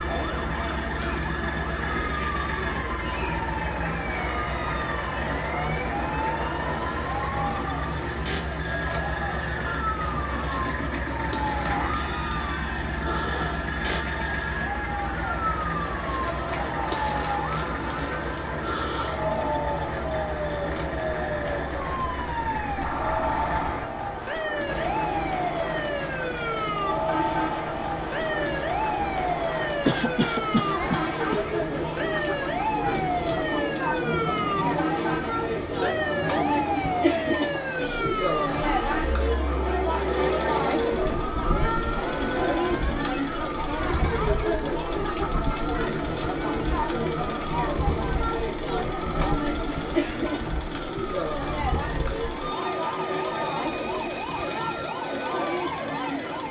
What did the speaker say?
(no speech)